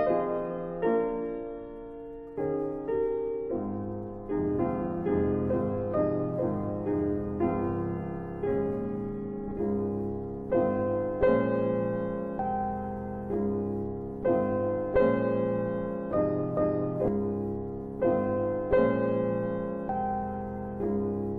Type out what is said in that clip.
(no speech)